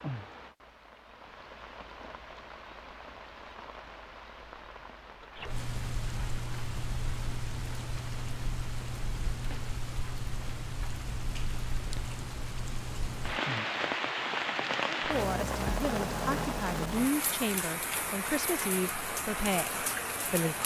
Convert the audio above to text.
Occupied the Blues Chamber on Christmas Eve for pay. The